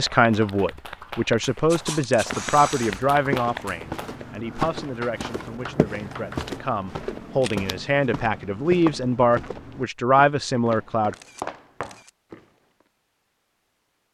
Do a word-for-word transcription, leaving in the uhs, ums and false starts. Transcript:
kinds of wood, which are supposed to possess the property of driving off rain, and he puffs in the direction from which the rain threatens to come, holding in his hand a packet of leaves and bark which derive a similar cloud